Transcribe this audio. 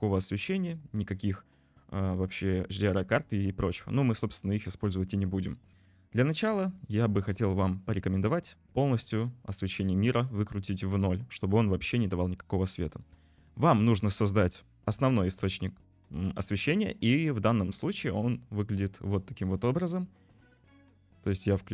никакого освещения, никаких вообще HDR-карт и прочего. Но мы, собственно, их использовать и не будем. Для начала я бы хотел вам порекомендовать полностью освещение мира выкрутить в 0, чтобы он вообще не давал никакого света. Вам нужно создать основной источник освещения, и в данном случае он выглядит вот таким вот образом. То есть я включаю